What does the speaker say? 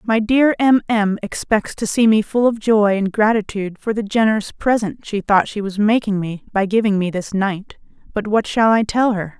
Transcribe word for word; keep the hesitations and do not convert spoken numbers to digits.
My dear M M expects to see me full of joy and gratitude for the generous present she thought she was making me by giving me this night. But what shall I tell her?